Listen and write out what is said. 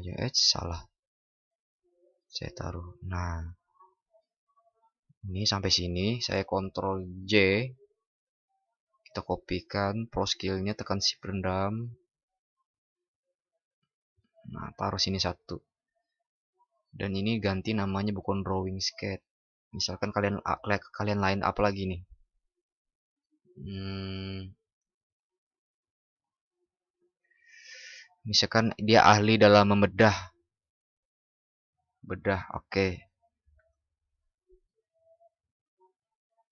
ya salah, saya taruh. Nah, ini sampai sini saya kontrol J, kita kopikan pro skillnya, tekan shift rendam. Nah, taruh sini satu, dan ini ganti namanya bukan drawing sketch. Misalkan kalian line up lagi nih, misalkan dia ahli dalam membedah, oke.